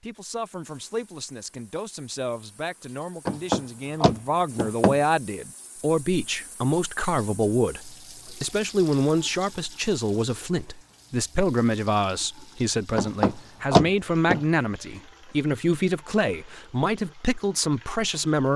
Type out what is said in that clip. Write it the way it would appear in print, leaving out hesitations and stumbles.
People suffering from sleeplessness can dose themselves back to normal conditions again with Wagner the way I did. Or beech, a most carvable wood, especially when one's sharpest chisel was a flint. This pilgrimage of ours, he said presently, has made for magnanimity. Even a few feet of clay might have pickled some precious memory.